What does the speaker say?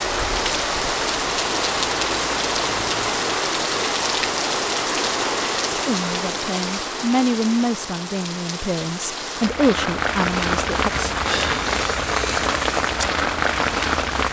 Soon the wet cleared. Many were most ungainly in appearance, and ill-shaped animals that had